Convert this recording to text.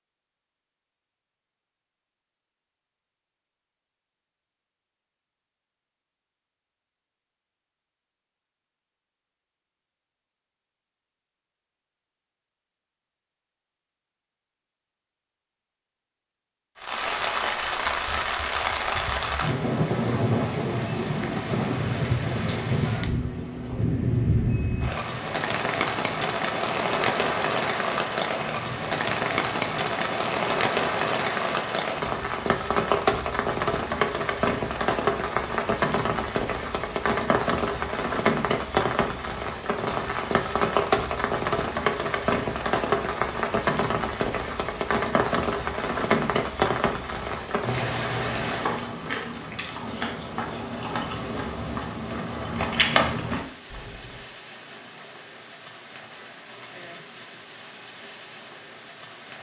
(no speech)